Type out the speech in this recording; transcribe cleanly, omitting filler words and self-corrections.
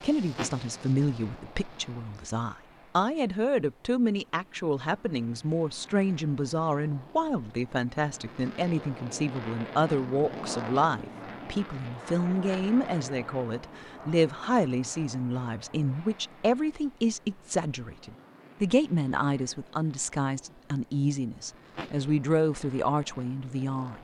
Kennedy was not as familiar with the picture world as I. I had heard of too many actual happenings more strange and bizarre and wildly fantastic than anything conceivable in other walks of life. People in the film game, as they call it, live highly seasoned lives in which everything is exaggerated. The gate men eyed us with undisguised uneasiness as we drove through the archway into the yard.